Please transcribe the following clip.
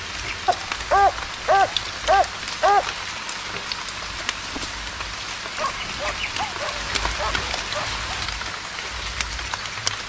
(no speech)